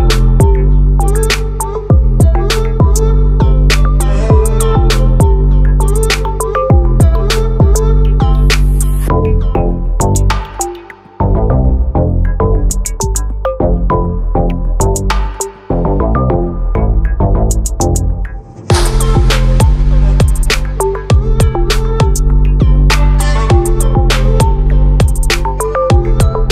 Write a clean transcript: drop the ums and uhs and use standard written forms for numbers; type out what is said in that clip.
(no speech)